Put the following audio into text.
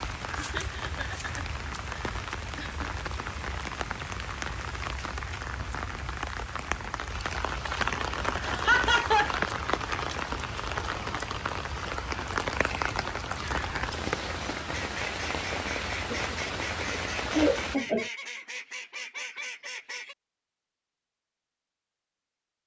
(no speech)